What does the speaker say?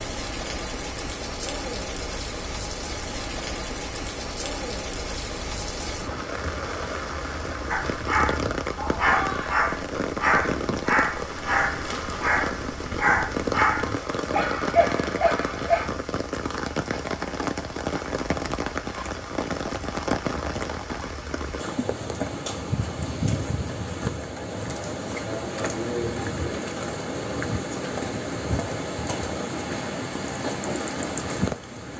(no speech)